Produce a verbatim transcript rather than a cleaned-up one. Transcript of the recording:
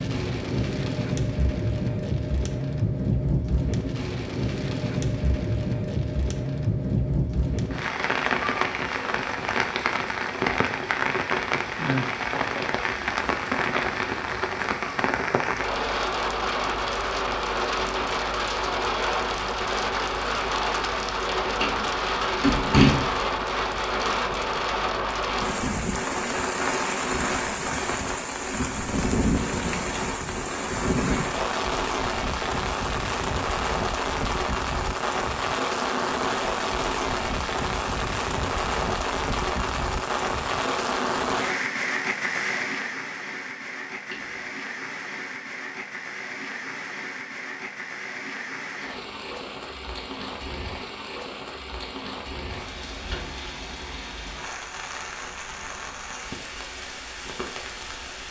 (no speech)